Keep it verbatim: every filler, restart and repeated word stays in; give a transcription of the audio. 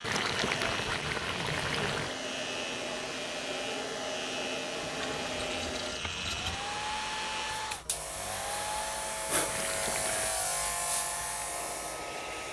(no speech)